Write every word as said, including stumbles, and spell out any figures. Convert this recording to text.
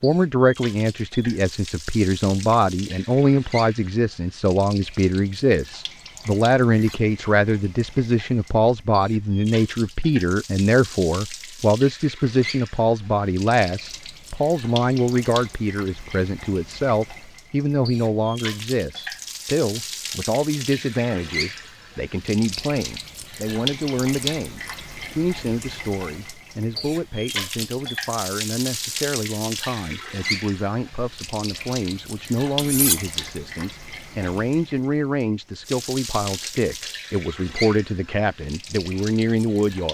Former directly answers to the essence of Peter's own body and only implies existence so long as Peter exists. The latter indicates rather the disposition of Paul's body than the nature of Peter, and therefore, while this disposition of Paul's body lasts, Paul's mind will regard Peter as present to itself, even though he no longer exists. Still, with all these disadvantages, they continued playing. They wanted to learn the game. Cooney finished the story, and his bullet pate was bent over the fire an unnecessarily long time as he blew valiant puffs upon the flames which no longer needed his assistance, and arranged and rearranged the skillfully piled sticks. It was reported to the captain that we were nearing the wood yard.